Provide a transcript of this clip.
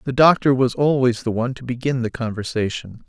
The doctor was always the one to begin the conversation.